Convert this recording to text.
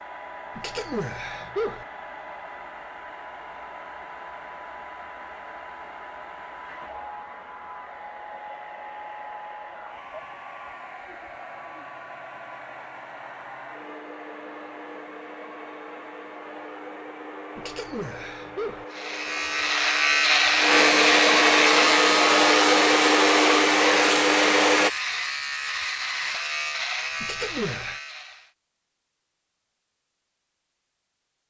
(no speech)